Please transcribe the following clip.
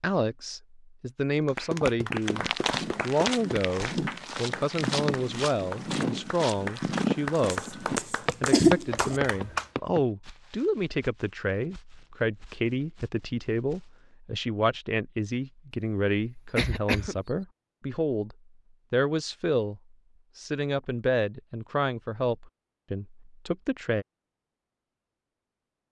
Alex is the name of somebody who, long ago, when Cousin Helen was well and strong, she loved and expected to marry. "Oh, do let me take up the tray," cried Katie at the tea table as she watched Aunt Izzy getting ready Cousin Helen's supper. Behold, there was Phil, sitting up in bed and crying for help, and took the tray